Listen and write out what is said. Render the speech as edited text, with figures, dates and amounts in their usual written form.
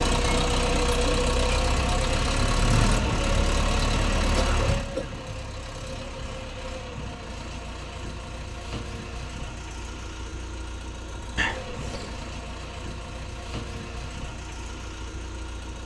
(no speech)